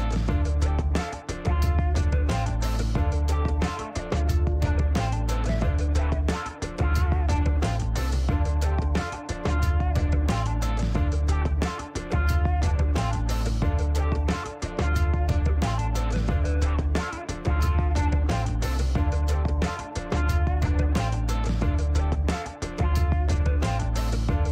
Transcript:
(no speech)